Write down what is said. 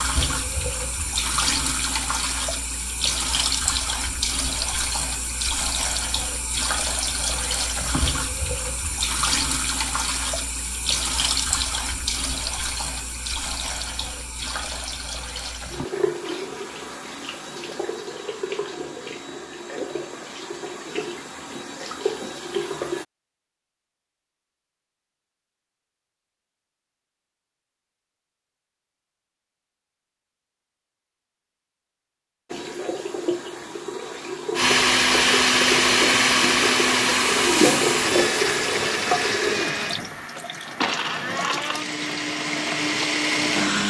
(no speech)